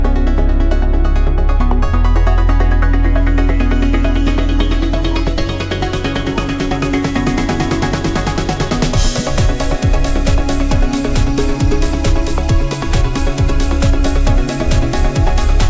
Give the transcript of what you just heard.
(no speech)